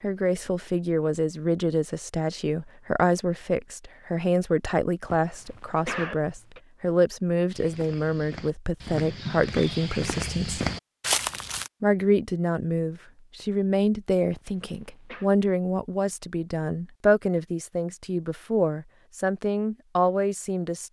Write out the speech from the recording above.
Her graceful figure was as rigid as a statue. Her eyes were fixed. Her hands were tightly clasped across her breast. Her lips moved as they murmured with pathetic, heartbreaking persistence. Marguerite did not move. She remained there thinking, wondering what was to be done. Spoken of these things to you before. Something always seemed to